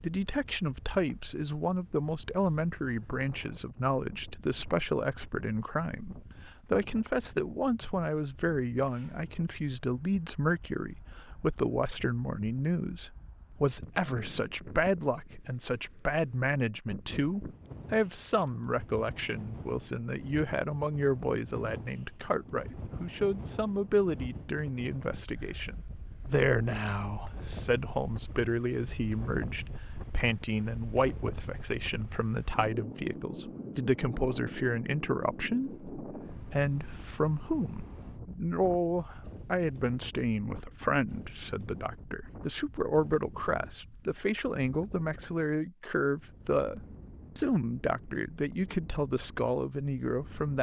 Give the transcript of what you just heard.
The detection of types is one of the most elementary branches of knowledge to the special expert in crime, though I confess that once when I was very young I confused a Leeds Mercury with the Western Morning News. Was ever such bad luck and such bad management too? I have some recollection, Wilson, that you had among your boys a lad named Cartwright, who showed some ability during the investigation. There now, said Holmes bitterly as he emerged, panting and white with vexation from the tide of vehicles. Did the composer fear an interruption? And from whom? No, I had been staying with a friend, said the doctor. The supraorbital crest, the facial angle, the maxillary curve, the... Assume, doctor, that you could tell the skull of a Negro from that